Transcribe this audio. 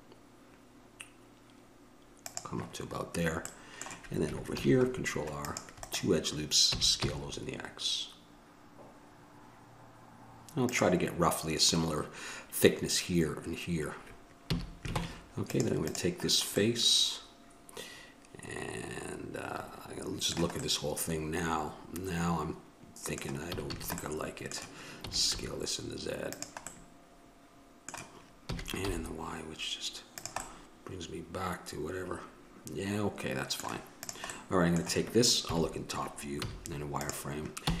Come up to about there. And then over here, Control R, 2 edge loops, scale those in the X. I'll try to get roughly a similar thickness here and here. Okay, then I'm going to take this face and I'll just look at this whole thing now. Now I'm thinking I don't think I like it. Scale this in the Z and in the Y, which just brings me back to whatever. Yeah, okay, that's fine. All right, I'm going to take this. I'll look in top view, then a wireframe.